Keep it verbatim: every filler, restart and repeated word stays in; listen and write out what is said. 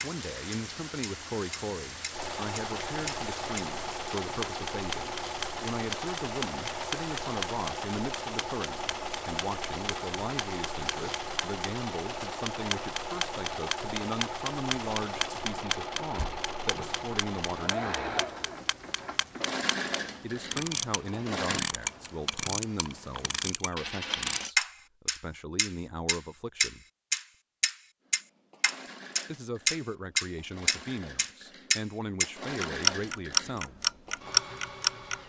One day, in his company with Kori Kori, I had repaired to the stream for the purpose of bathing, when I observed a woman sitting upon a rock in the midst of the current, and watching with the liveliest interest the gambols of something which at first I took to be an uncommonly large species of frog that was sporting in the water near her. It is strange how inanimate objects will twine themselves into our affections, especially in the hour of affliction. This is a favourite recreation with the females, and one in which Fayaway greatly excelled.